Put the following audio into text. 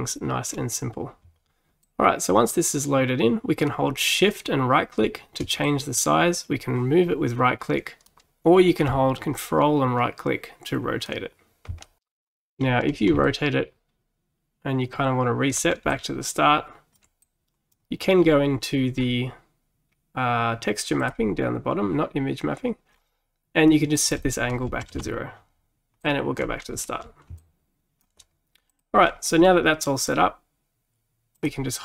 things nice and simple. Alright, so once this is loaded in, we can hold Shift and right click to change the size. We can move it with right click, or you can hold Control and right click to rotate it. Now, if you rotate it and you kind of want to reset back to the start, you can go into the texture mapping down the bottom, not image mapping, and you can just set this angle back to 0 and it will go back to the start. Alright, so now that that's all set up, we can just